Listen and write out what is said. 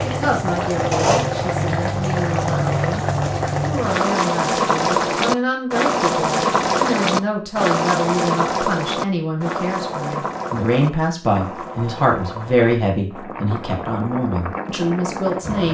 That's my dear lady, she said, leaning on my arm. You are really not good, and an ungrateful boy. There is no telling whether you will not punish anyone who cares for you. The rain passed by, and his heart was very heavy, and he kept on mourning. Mentioned Miss Gwilt's name.